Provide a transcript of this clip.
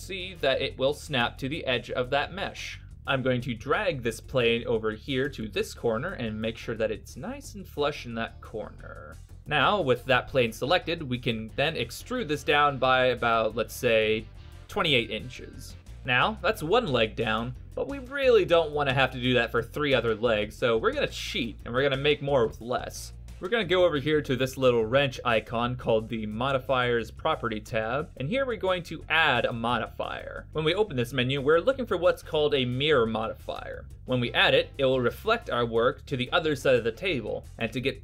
See that it will snap to the edge of that mesh. I'm going to drag this plane over here to this corner and make sure that it's nice and flush in that corner. Now, with that plane selected, we can then extrude this down by about, let's say, 28 inches. Now, that's one leg down, but we really don't want to have to do that for 3 other legs, so we're going to cheat, and we're going to make more with less. We're going to go over here to this little wrench icon called the Modifiers Property tab, and here we're going to add a modifier. When we open this menu, we're looking for what's called a mirror modifier. When we add it, it will reflect our work to the other side of the table, and to get